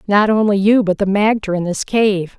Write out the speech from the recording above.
Not only you, but the magter in this cave.